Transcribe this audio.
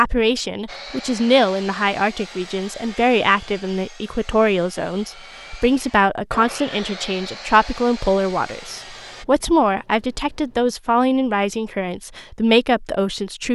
evaporation, which is nil in the high Arctic regions and very active in the equatorial zones, brings about a constant interchange of tropical and polar waters. What's more, I've detected those falling and rising currents that make up the ocean's true